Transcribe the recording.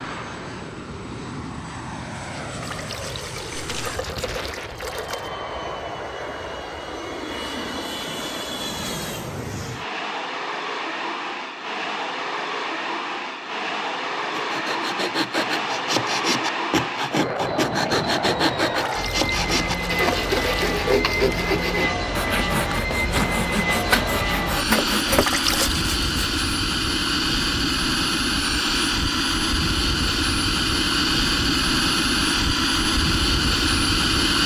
(no speech)